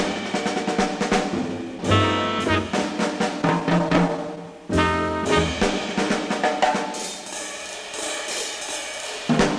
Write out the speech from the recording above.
(no speech)